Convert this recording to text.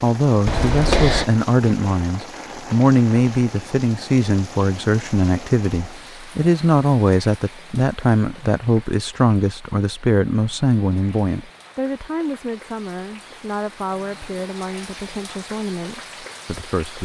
Although, to restless and ardent minds, morning may be the fitting season for exertion and activity, it is not always at that time that hope is strongest or the spirit most sanguine and buoyant. Though the time is midsummer, not a flower appeared among the pretentious ornaments. For the first